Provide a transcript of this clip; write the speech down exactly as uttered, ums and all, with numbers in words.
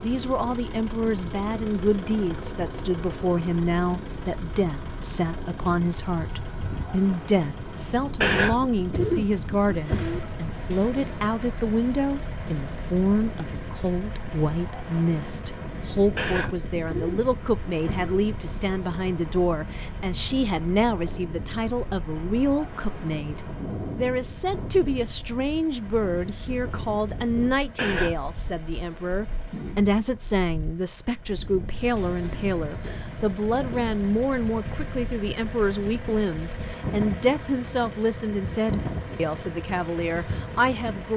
These were all the emperor's bad and good deeds that stood before him now that death sat upon his heart. Then Death felt a longing to see his garden, and floated out at the window in the form of a cold white mist. The whole court was there, and the little cookmaid had leave to stand behind the door, as she had now received the title of a real cookmaid. "There is said to be a strange bird here called a nightingale," said the emperor, and as it sang the spectres grew paler and paler, the blood ran more and more quickly through the emperor's weak limbs, and Death himself listened and said, "Said the cavalier, I have